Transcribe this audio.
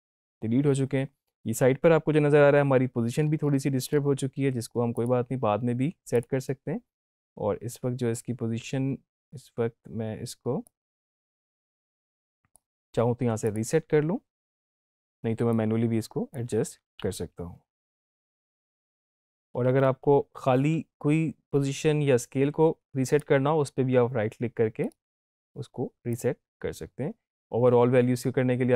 Delete हो चुके हैं। ये साइड पर आपको जो नज़र आ रहा है हमारी पोजीशन भी थोड़ी सी डिस्टर्ब हो चुकी है, जिसको हम कोई बात नहीं बाद में भी सेट कर सकते हैं। और इस वक्त जो इसकी पोजीशन, इस वक्त मैं इसको चाहूँ तो यहाँ से रीसेट कर लूँ, नहीं तो मैं मैनुअली भी इसको एडजस्ट कर सकता हूँ। और अगर आपको खाली कोई पोजीशन या स्केल को रीसेट करना हो, उस पर भी आप राइट क्लिक करके उसको रीसेट कर सकते हैं। ओवरऑल वैल्यूज़ करने के लिए